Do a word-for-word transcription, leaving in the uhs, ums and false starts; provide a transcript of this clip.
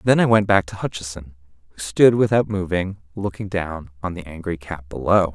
Then I went back to Hutchison, who stood without moving, looking down on the angry cat below.